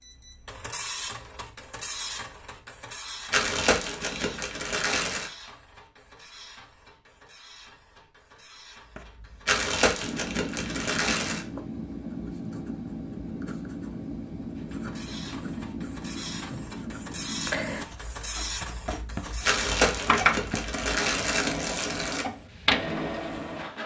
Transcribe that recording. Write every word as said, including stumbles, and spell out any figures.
(no speech)